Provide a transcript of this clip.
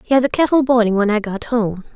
He had the kettle boiling when I got home.